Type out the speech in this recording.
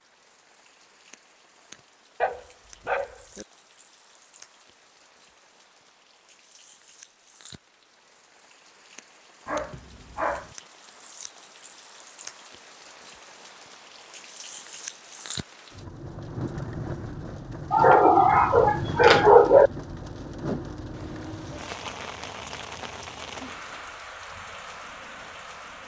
(no speech)